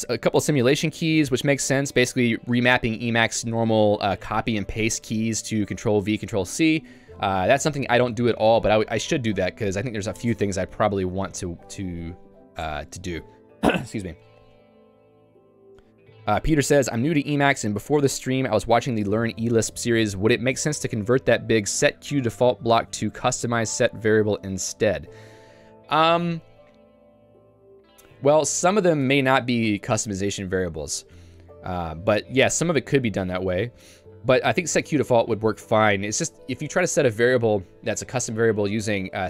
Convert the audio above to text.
a couple of simulation keys, which makes sense, basically remapping Emacs normal copy and paste keys to Control-V, Control-C. That's something I don't do at all, but I should do that because I think there's a few things I probably want to do. Excuse me. Peter says, I'm new to Emacs, and before the stream, I was watching the Learn eLisp series. Would it make sense to convert that big set queue default block to customize set variable instead? Well, some of them may not be customization variables, but yeah, some of it could be done that way. But I think set queue default would work fine. It's just if you try to set a variable that's a custom variable using